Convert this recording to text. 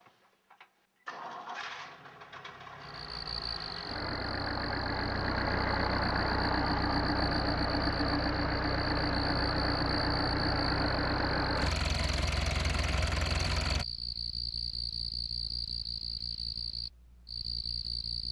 (no speech)